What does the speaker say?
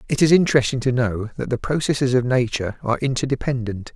It is interesting to know that the processes of nature are interdependent.